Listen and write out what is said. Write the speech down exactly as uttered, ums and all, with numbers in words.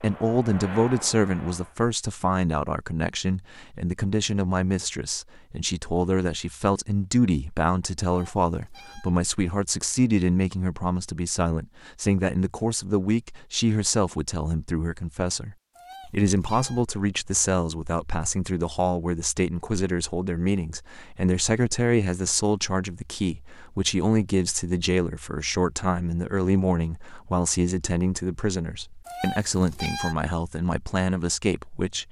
An old and devoted servant was the first to find out our connection and the condition of my mistress, and she told her that she felt in duty bound to tell her father. But my sweetheart succeeded in making her promise to be silent, saying that in the course of the week she herself would tell him through her confessor. It is impossible to reach the cells without passing through the hall where the state inquisitors hold their meetings, and their secretary has the sole charge of the key, which he only gives to the jailer for a short time in the early morning whilst he is attending to the prisoners. An excellent thing for my health and my plan of escape, which,